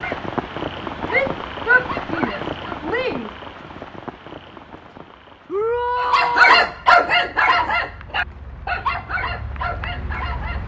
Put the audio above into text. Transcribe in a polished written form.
Mr. Penis, please!